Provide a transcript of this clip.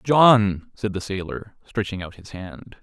"John," said the sailor, stretching out his hand.